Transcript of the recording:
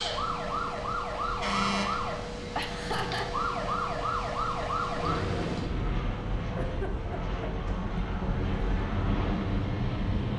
(no speech)